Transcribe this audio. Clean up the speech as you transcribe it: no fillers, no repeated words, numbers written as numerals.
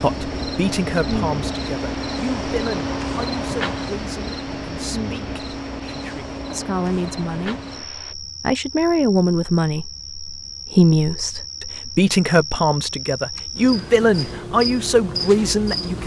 Hot, beating her palms together. You villain! Are you so brazen you can speak? She shrieked. The scholar needs money. I should marry a woman with money. He mused. Beating her palms together. You villain! Are you so brazen that you can